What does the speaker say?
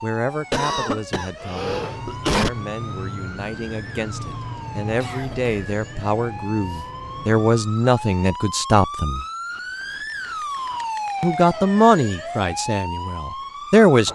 Wherever capitalism had come, their men were uniting against it, and every day their power grew. There was nothing that could stop them. "Who got the money?" cried Samuel. "There was